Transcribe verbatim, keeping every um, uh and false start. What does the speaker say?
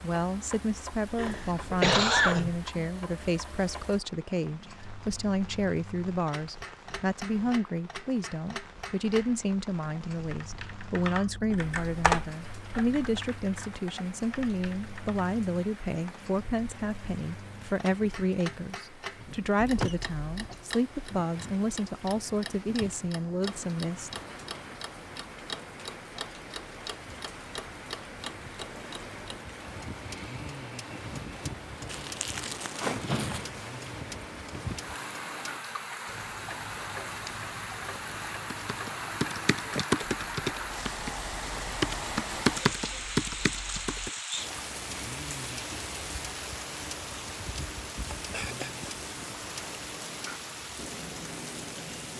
"Well," said Missus Pepper, while Phronsie, standing in a chair with her face pressed close to the cage, was telling Cherry through the bars not to be hungry, please don't, which he didn't seem to mind in the least, but went on screaming harder than ever. "To me the district institution simply means the liability to pay fourpence halfpenny for every three acres. To drive into the town, sleep with bugs, and listen to all sorts of idiocy and loathsomeness